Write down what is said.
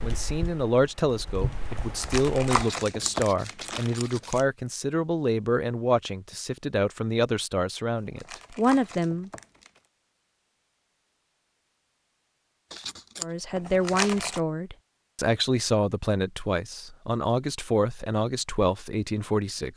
When seen in a large telescope, it would still only look like a star, and it would require considerable labor and watching to sift it out from the other stars surrounding it. One of them had their wine stored. Actually saw the planet twice, on August 4th and August 12th, 1846.